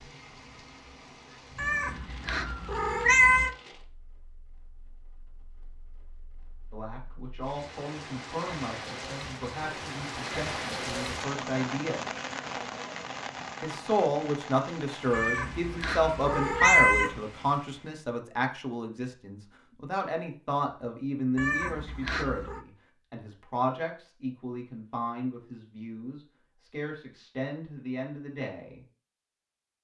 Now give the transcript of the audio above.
Black, which all fully confirm my suspicion. Perhaps he suggested the first idea. His soul, which nothing disturbs, gives itself up entirely to the consciousness of its actual existence, without any thought of even the nearest futurity, and his projects, equally confined with his views, scarce extend to the end of the day.